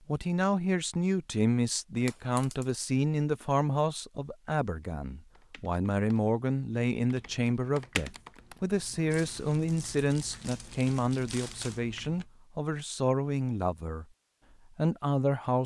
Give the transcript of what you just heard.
What he now hears new to him is the account of a scene in the farmhouse of Abergann, while Mary Morgan lay in the chamber of death, with a series of incidents that came under the observation of her sorrowing lover, and other house